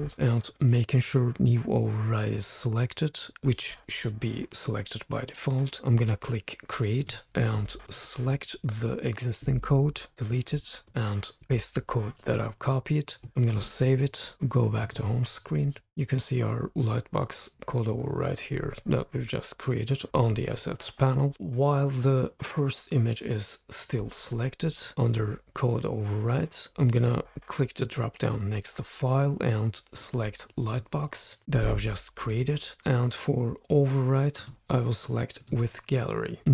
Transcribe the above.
and making sure new override is selected, which should be selected by default. I'm gonna click create and select the existing code, delete it, and paste the code that I've copied. I'm gonna save it, go back to home screen. You can see our Lightbox code override here that we've just created on the assets panel. While the first image is still selected under code overrides, I'm gonna click the drop down next to file and select Lightbox that I've just created. And for override, I will select with gallery.